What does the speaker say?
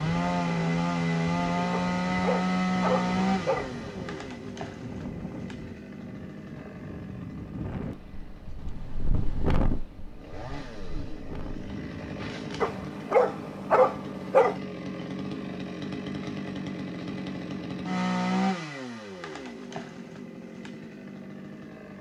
(no speech)